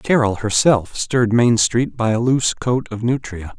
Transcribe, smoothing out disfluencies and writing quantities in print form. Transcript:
Carol herself stirred Main Street by a loose coat of nutria.